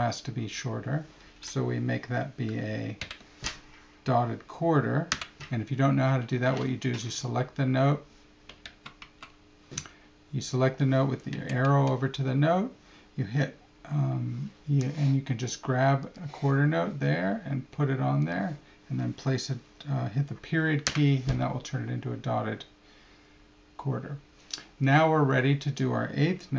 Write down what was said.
has to be shorter. So we make that be a dotted quarter. And if you don't know how to do that, what you do is you select the note. You select the note with the arrow over to the note. You hit, and you can just grab a quarter note there and put it on there, and then place it, hit the period key, and that will turn it into a dotted quarter. Now we're ready to do our eighth note.